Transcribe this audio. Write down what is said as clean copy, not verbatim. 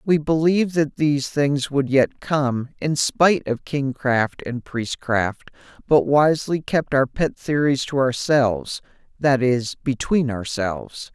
We believe that these things would yet come, in spite of kingcraft and priestcraft, but wisely kept our pet theories to ourselves, that is, between ourselves.